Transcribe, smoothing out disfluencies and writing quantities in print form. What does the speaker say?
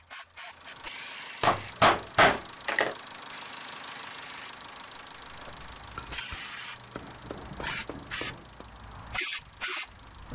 (no speech)